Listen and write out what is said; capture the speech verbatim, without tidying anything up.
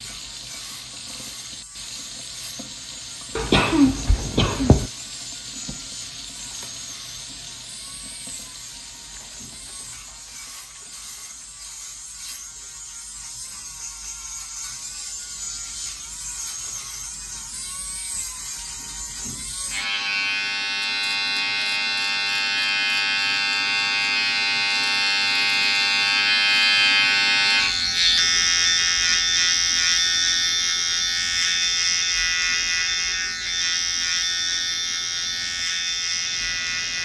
(no speech)